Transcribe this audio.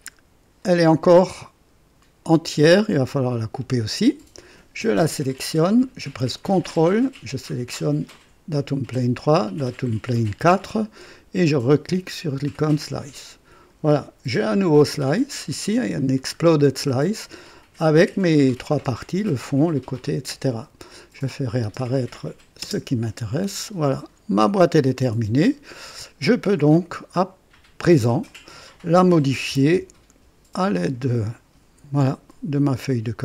Elle est encore entière, il va falloir la couper aussi. Je la sélectionne, je presse CTRL, je sélectionne Datum Plane 3, Datum Plane 4 et je reclique sur l'icône Slice. Voilà, j'ai un nouveau slice, ici il y a un Exploded Slice avec mes 3 parties, le fond, le côté, etc. Je fais réapparaître ce qui m'intéresse. Voilà, ma boîte elle est terminée. Je peux donc à présent la modifier à l'aide de ma feuille de code.